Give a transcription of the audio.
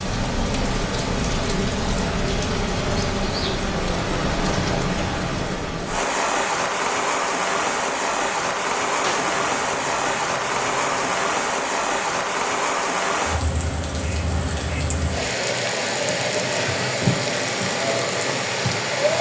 (no speech)